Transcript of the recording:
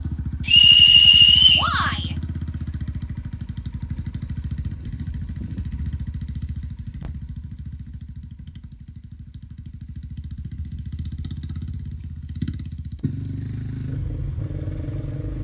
Why?